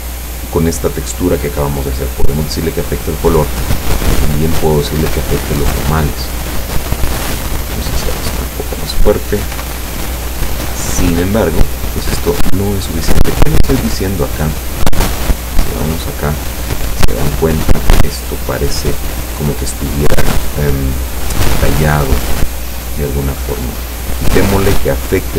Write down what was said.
con esta textura que acabamos de hacer. Podemos decirle que afecta el color, también puedo decirle que afecte los normales. Entonces hacemos un poco más fuerte. Sin embargo, pues esto no es suficiente. ¿Qué le estoy diciendo acá? Si vamos acá, se dan cuenta que esto parece como que estuviera tallado de alguna forma. Quitémosle que afecte